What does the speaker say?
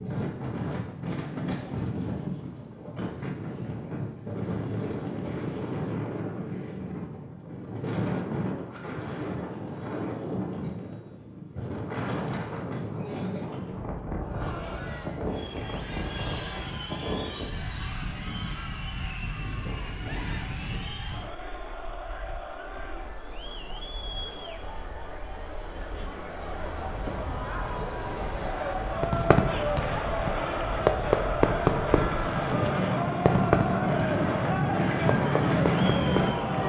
(no speech)